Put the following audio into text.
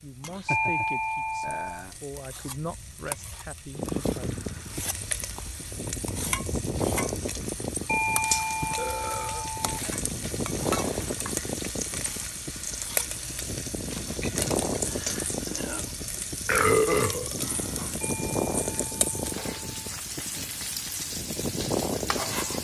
You must take it, he said, for I could not rest happy inside.